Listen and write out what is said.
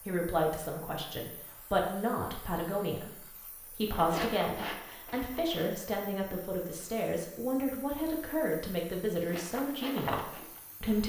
he replied to some question, but not Patagonia. He paused again, and Fisher, standing at the foot of the stairs, wondered what had occurred to make the visitors so genial.